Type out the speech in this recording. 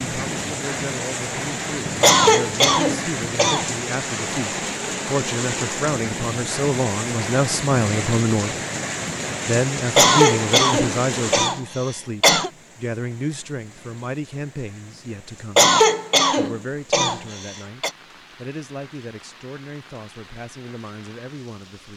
After defeat, Fortune, after frowning upon her so long, was now smiling upon the North. Then, after dreaming of it with his eyes open, he fell asleep, gathering new strength for mighty campaigns yet to come. They were very taciturn that night, but it is likely that extraordinary thoughts were passing in the minds of every one of the 3.